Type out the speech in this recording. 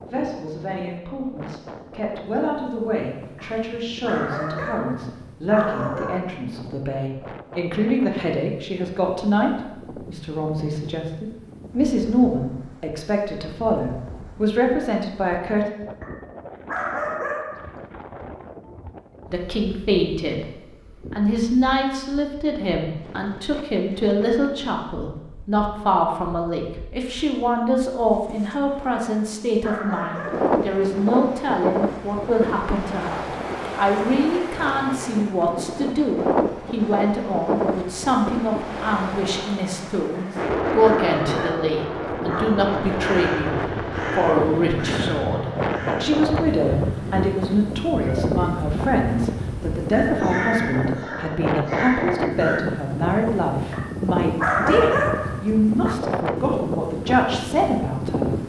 Vessels of any importance kept well out of the way treacherous shoals and currents lurking at the entrance of the bay. Including the headache she has got tonight? Mr. Romsey suggested. Mrs. Norman, expected to follow, was represented by a curtain. The king fainted, and his knights lifted him and took him to a little chapel not far from a lake. If she wanders off in her present state of mind, there is no telling what will happen to her. I really can't see what's to do, he went on with something of anguish in his tones. Go again to the lake, and do not betray me for a rich sword. She was widowed, and it was notorious among her friends that the death of her husband had been the happiest event of her married life. My dear, you must have forgotten what the judge said about her.